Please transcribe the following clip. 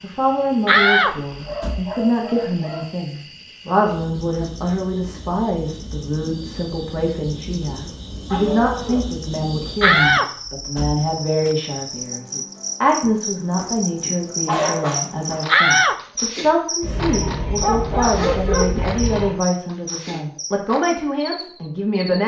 The father and mother were poor and could not give him anything. Rosalind would have utterly despised the rude, simple plaything she had. He did not think that the man would hear him, but the man had very sharp ears. Agnes was not by nature a greedy girl, as I've said, but self-conceit will go far to generate every other vice under the sun. Let go my 2 hands and give me a banana.